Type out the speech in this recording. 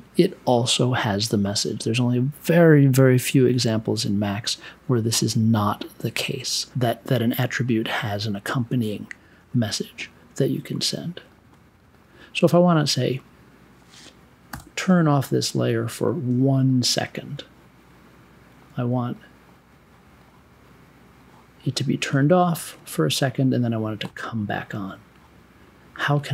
it also has the message. There's only very, very few examples in Max where this is not the case, that an attribute has an accompanying message that you can send. So if I want to say, turn off this layer for 1 second, I want it to be turned off for a second, and then I want it to come back on. How can